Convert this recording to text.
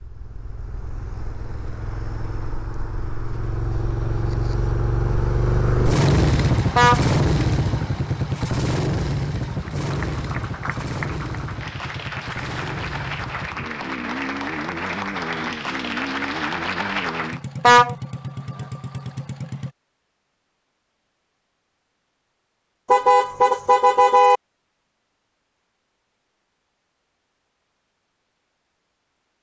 (no speech)